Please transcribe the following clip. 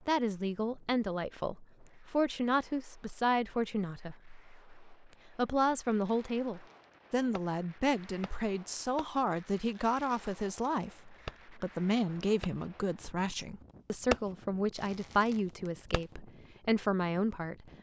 That is legal and delightful. Fortunatus beside Fortunata. Applause from the whole table. Then the lad begged and prayed so hard that he got off with his life, but the man gave him a good thrashing. The circle from which I defy you to escape, and for my own part,